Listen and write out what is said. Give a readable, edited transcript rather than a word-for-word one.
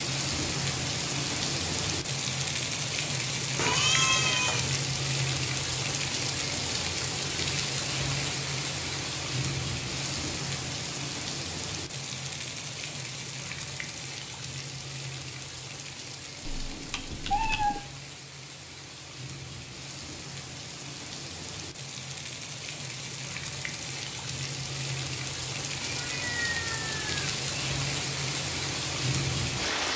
(no speech)